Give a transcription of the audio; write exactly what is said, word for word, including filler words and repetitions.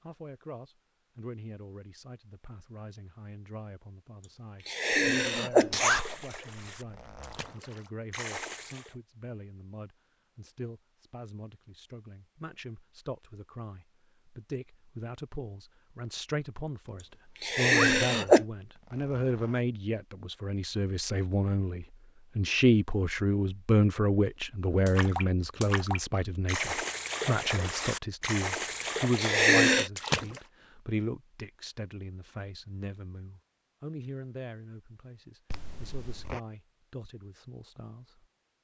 halfway across, and when he had already sighted the path rising high and dry upon the farther side, he was aware of a great splashing in his right, and saw the grey horse sunk to its belly in the mud, and still spasmodically struggling. Matcham stopped with a cry, but Dick, without a pause, ran straight upon the forester, drawing his dagger as he went. I never heard of a maid yet that was for any service save one only, and she, poor shrew, was burned for a witch and the wearing of men's clothes in spite of nature. Matcham had stopped his tears. He was as white as a sheet, but he looked Dick steadily in the face and never moved. Only here and there, in open places, he saw the sky dotted with small stars.